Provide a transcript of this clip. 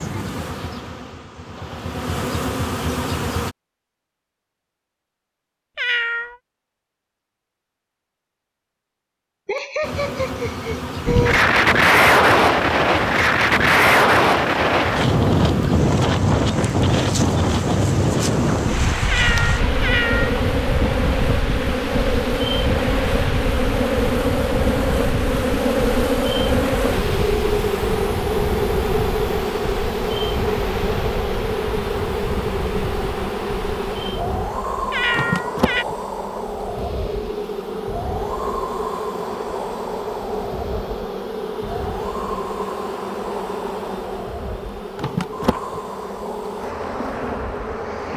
(no speech)